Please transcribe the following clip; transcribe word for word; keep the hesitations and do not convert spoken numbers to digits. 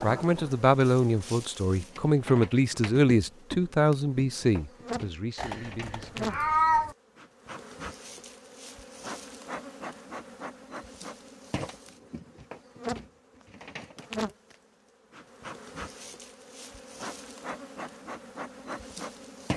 Fragment of the Babylonian flood story, coming from at least as early as two thousand B C, has recently been discovered.